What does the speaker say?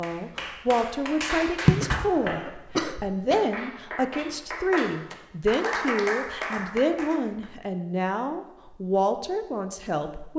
Walter would fight against 4, and then against 3, then 2, and then 1, and now Walter wants help